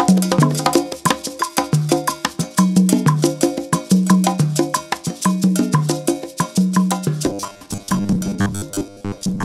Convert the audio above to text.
(no speech)